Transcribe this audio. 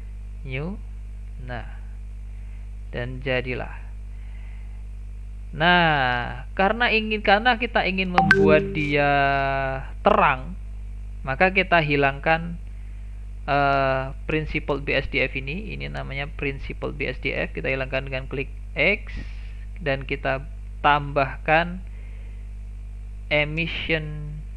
new. Nah, dan jadilah. Nah, karena kita ingin membuat dia terang, maka kita hilangkan principal BSDF ini namanya principal BSDF. Kita hilangkan dengan klik X dan kita tambahkan emission